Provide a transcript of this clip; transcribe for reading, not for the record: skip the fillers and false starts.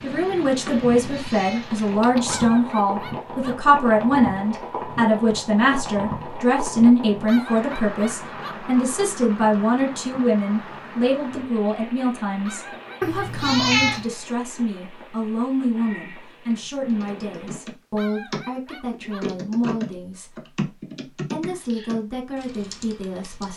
The room in which the boys were fed was a large stone hall, with a copper at one end, out of which the master, dressed in an apron for the purpose, and assisted by 1 or 2 women, ladled the gruel at mealtimes. "You have come only to distress me, a lonely woman, and shorten my days." Old architectural moldings and this little decorative detail as possible.